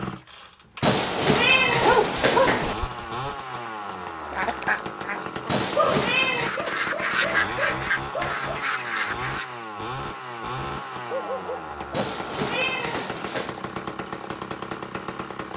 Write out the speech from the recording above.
(no speech)